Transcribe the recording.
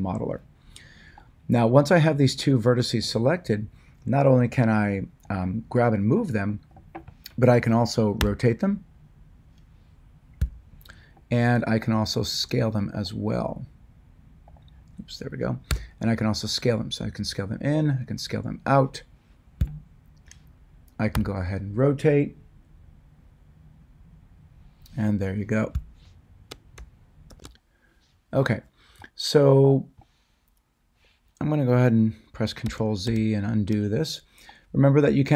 modeler. Now, once I have these two vertices selected, not only can I grab and move them, but I can also rotate them, and I can also scale them as well. Oops, there we go. And I can also scale them. So I can scale them in, I can scale them out. I can go ahead and rotate. And there you go. Okay, so I'm going to go ahead and press Control Z and undo this. Remember that you can